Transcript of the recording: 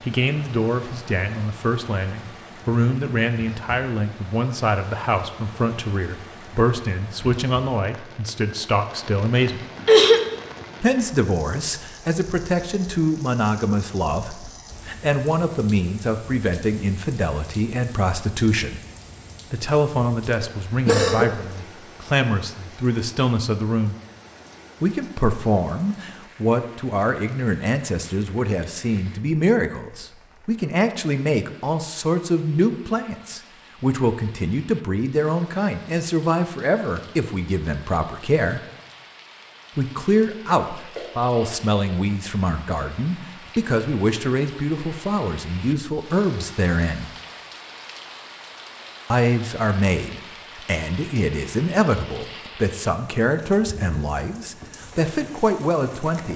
He gained the door of his den on the first landing, a room that ran the entire length of one side of the house from front to rear, burst in, switching on the light, and stood stock still amazement. Hence divorce as a protection to monogamous love, and one of the means of preventing infidelity and prostitution. The telephone on the desk was ringing vibrantly, clamorously, through the stillness of the room. We can perform what to our ignorant ancestors would have seemed to be miracles. We can actually make all sorts of new plants, which will continue to breed their own kind and survive forever if we give them proper care. We clear out foul-smelling weeds from our garden because we wish to raise beautiful flowers and useful herbs therein. Lives are made, and it is inevitable that some characters and lives that fit quite well at 20